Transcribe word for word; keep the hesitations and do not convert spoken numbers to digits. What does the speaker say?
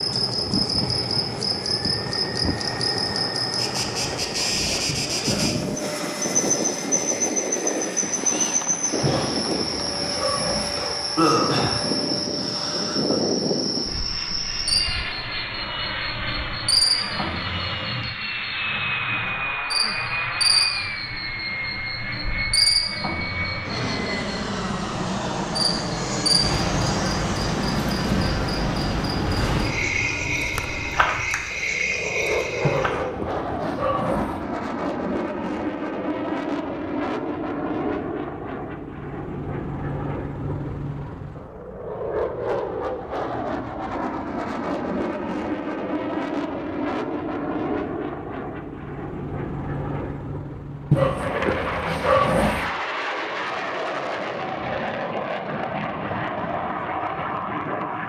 (no speech)